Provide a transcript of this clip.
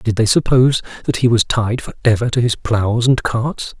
Did they suppose that he was tied for ever to his ploughs and carts?